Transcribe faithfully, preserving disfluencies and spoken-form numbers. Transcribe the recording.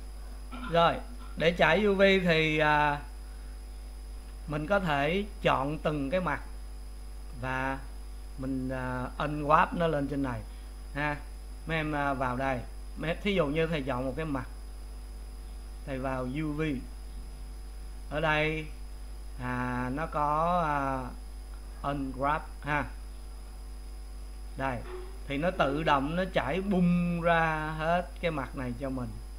Rồi, để chạy u vê thì à, mình có thể chọn từng cái mặt và mình à, unwrap nó lên trên này ha. Mấy em à, vào đây, thí dụ như thầy chọn một cái mặt, thầy vào u vê. Ở đây à, nó có à, unwrap ha. Đây thì nó tự động nó chảy bung ra hết cái mặt này cho mình.